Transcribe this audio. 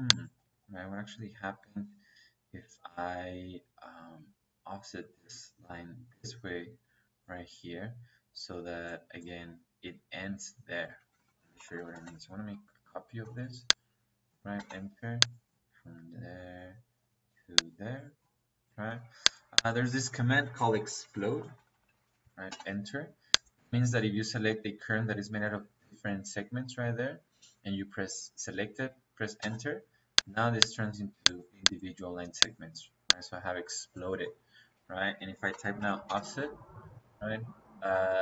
Right, what actually happen if I offset this line this way right here, so that again it ends there. Let me show you what I mean. So I want to make a copy of this, right? Enter from there to there, right? There's this command called explode, right? Enter. It means that if you select a kernel that is made out of different segments right there, and you press select it, press enter, now this turns into individual line segments, right? So I have exploded, right? And if I type now offset, right,